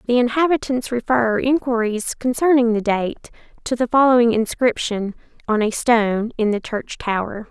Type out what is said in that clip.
The inhabitants refer inquiries concerning the date to the following inscription on a stone in the church tower.